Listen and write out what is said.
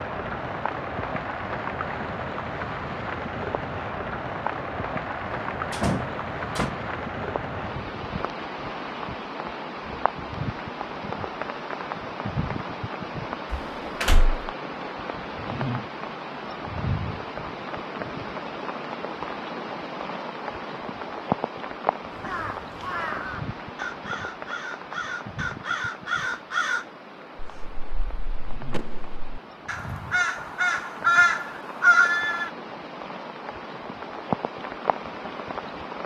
(no speech)